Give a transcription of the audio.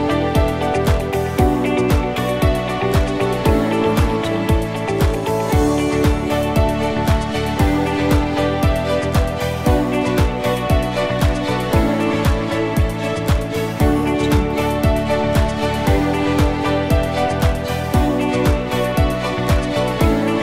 (no speech)